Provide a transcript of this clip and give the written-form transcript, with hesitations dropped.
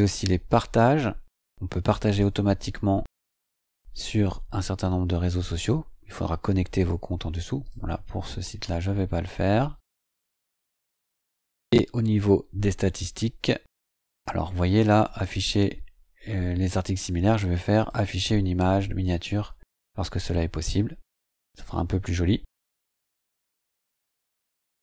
Aussi les partages. On peut partager automatiquement sur un certain nombre de réseaux sociaux. Il faudra connecter vos comptes en dessous. Voilà, pour ce site-là, je ne vais pas le faire. Et au niveau des statistiques, alors vous voyez là, afficher les articles similaires, je vais faire afficher une image de miniature lorsque cela est possible. Ça fera un peu plus joli.